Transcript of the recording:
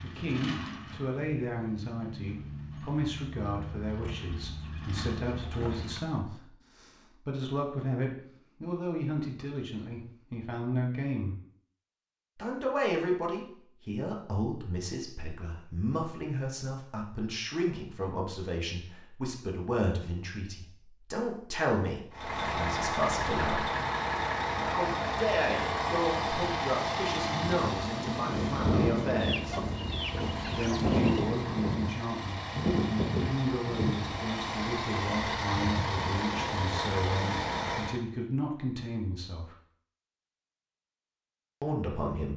The king, to allay their anxiety, promised regard for their wishes and set out towards the south. But as luck would have it, although he hunted diligently, he found no game. "Don't away, everybody!" Here old Mrs. Pegler, muffling herself up and shrinking from observation, whispered a word of entreaty. "Don't tell me!" Mrs. Fassett aloud. "How dare you poke your officious nose into my family affairs?" Then the king awoke from his enchantment. He couldn't go over his first little white wine that had reached him so long, until he could not contain himself. Dawned upon him